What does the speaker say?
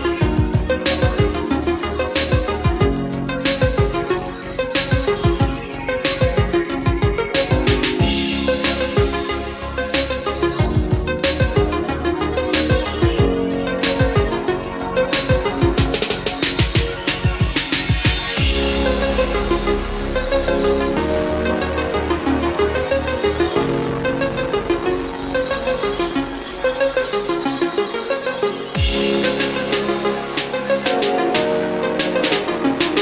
(no speech)